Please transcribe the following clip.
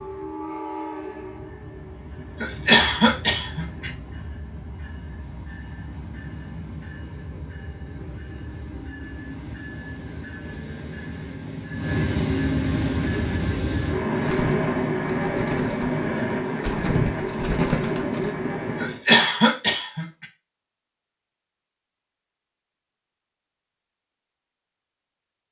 (no speech)